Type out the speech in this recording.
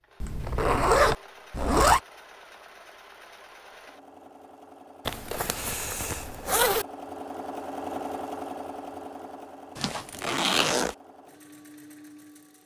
(no speech)